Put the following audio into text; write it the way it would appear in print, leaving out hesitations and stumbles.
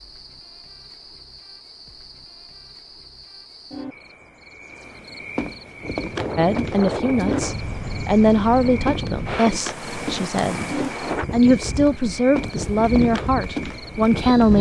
And a few nuts, and then Harley touched them. "Yes," she said, "and you have still preserved this love in your heart. One can only